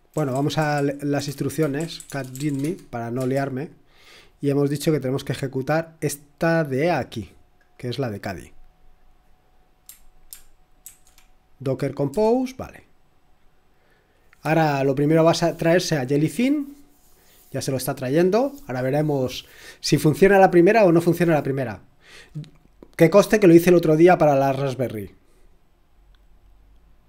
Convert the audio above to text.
Bueno, vamos a las instrucciones, cat readme, para no liarme. Y hemos dicho que tenemos que ejecutar esta de aquí, que es la de Caddy. Docker compose, vale. Ahora lo primero va a traerse a Jellyfin. Ya se lo está trayendo. Ahora veremos si funciona la primera o no funciona la primera. Que conste que lo hice el otro día para la Raspberry.